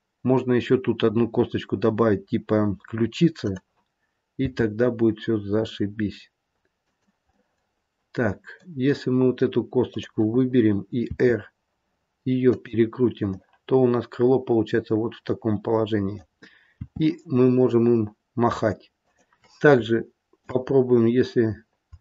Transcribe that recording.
Можно еще тут одну косточку добавить типа ключицы. И тогда будет все зашибись. Так, если мы вот эту косточку выберем и R, ее перекрутим, то у нас крыло получается вот в таком положении. И мы можем им махать. Также попробуем, если